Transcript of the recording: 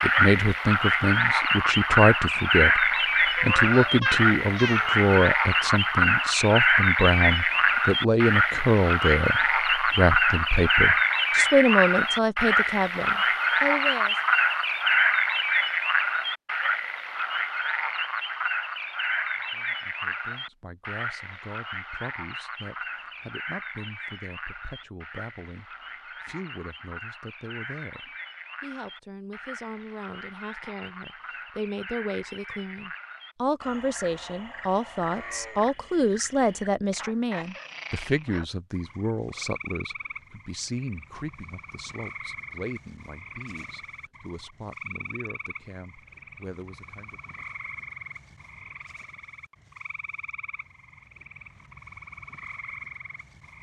It made her think of things which she tried to forget, and to look into a little drawer at something soft and brown that lay in a curl there, wrapped in paper. Just wait a moment till I've paid the cab bill. Oh, yes. By grass and garden produce that, had it not been for their perpetual babbling, few would have noticed that they were there. He helped her, and with his arm around and half carrying her, they made their way to the clearing. All conversation, all thoughts, all clues led to that mystery man. The figures of these rural sutlers could be seen creeping up the slopes, laden like bees, to a spot in the rear of the camp where there was a kind of...